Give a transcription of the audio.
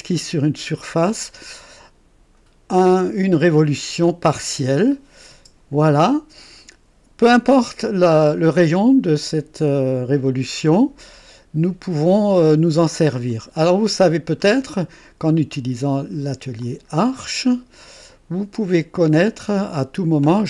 qui sur une surface a une révolution partielle. Voilà. Peu importe le rayon de cette révolution, nous pouvons nous en servir. Alors vous savez peut-être qu'en utilisant l'atelier Arch, vous pouvez connaître à tout moment,